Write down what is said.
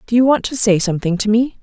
Do you want to say something to me?